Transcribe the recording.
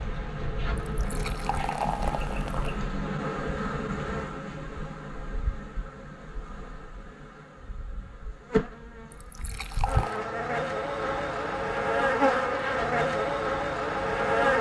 (no speech)